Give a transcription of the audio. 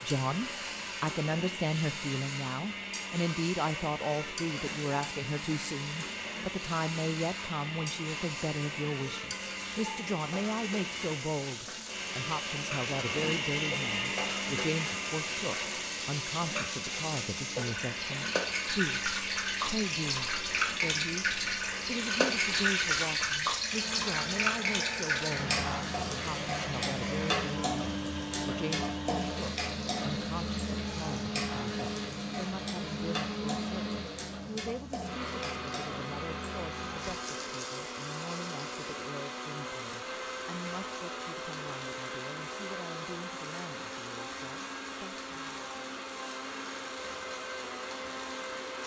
John, I can understand her feeling now, and indeed I thought all through that you were asking her too soon, but the time may yet come when she will think better of your wishes. Mr. John, may I make so bold?" And Hopkins held out a very dirty hand, which James of course took, unconscious of the cause of this new affection. "Please, pray do," said he. "It is a beautiful day for walking. Mr. John, may I make so bold?" And Hopkins held out a very dirty hand, which James of course took, unconscious of the cause of this new affection. So much having been at first certain, he was able to speak of the visit as a matter of course at the breakfast table on the morning after the Earl's dinner party. "And you must get Hugh to come round, my dear, and see what I am doing to the animals," he always said. "That's all."